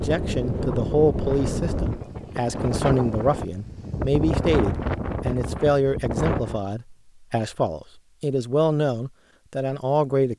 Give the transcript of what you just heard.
objection to the whole police system, as concerning the ruffian, may be stated, and its failure exemplified, as follows. It is well known that on all great